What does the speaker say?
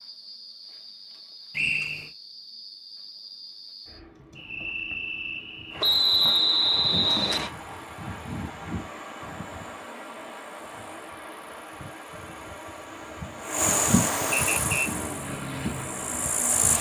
(no speech)